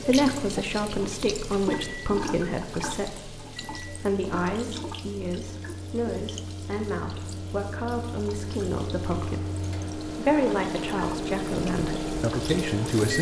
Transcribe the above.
The neck was a sharpened stick on which the pumpkin head was set, and the eyes, ears, nose, and mouth were carved on the skin of the pumpkin, very like a child's jack-o'-lantern. Application to a